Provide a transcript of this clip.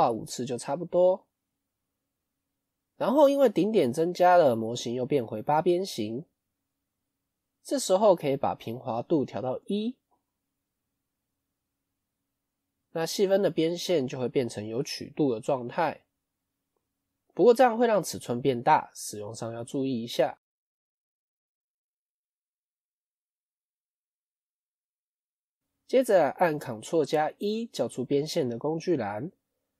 5次就差不多。然后因为顶点增加了，模型又变回8边形，这时候可以把平滑度调到1，那细分的边线就会变成有曲度的状态。不过这样会让尺寸变大，使用上要注意一下。接着按 Ctrl+1 叫出边线的工具栏，